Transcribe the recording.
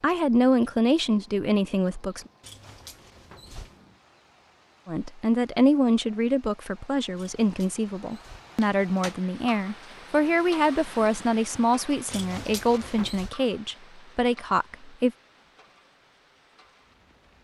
I had no inclination to do anything with books, and that anyone should read a book for pleasure was inconceivable. It mattered more than the air, for here we had before us not a small sweet singer, a goldfinch in a cage, but a cock,